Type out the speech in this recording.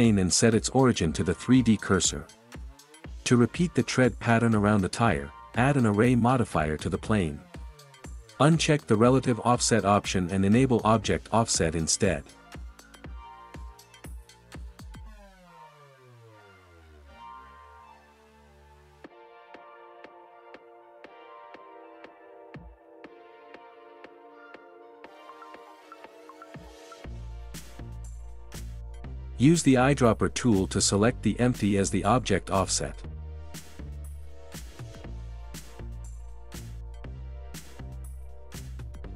and set its origin to the 3D cursor. To repeat the tread pattern around the tire, add an array modifier to the plane. Uncheck the relative offset option and enable object offset instead. Use the eyedropper tool to select the empty as the object offset.